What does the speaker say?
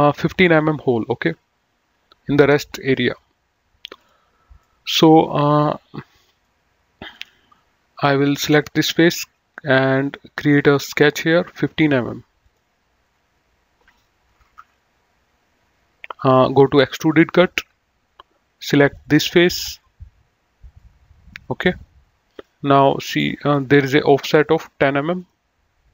15 mm hole, okay, in the rest area. So I will select this face and create a sketch here, 15 mm. Go to extruded cut, select this face, okay. Now see, there is a offset of 10 mm.